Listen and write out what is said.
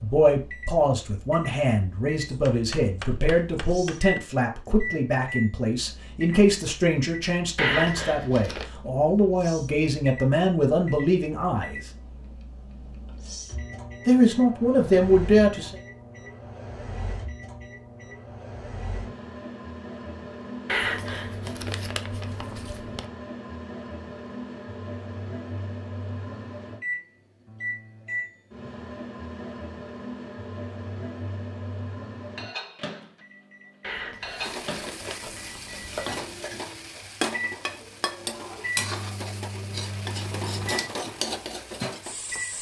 The boy paused with one hand raised above his head, prepared to pull the tent flap quickly back in place in case the stranger chanced to glance that way, all the while gazing at the man with unbelieving eyes. "There is not one of them would dare to say..."